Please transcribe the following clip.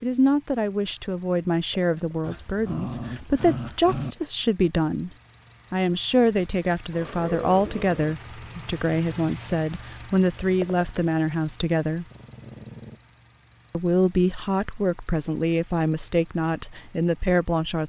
It is not that I wish to avoid my share of the world's burdens, but that justice should be done. I am sure they take after their father altogether, Mr. Gray had once said, when the three left the manor house together. There will be hot work presently, if I mistake not, in the Père Blanchard's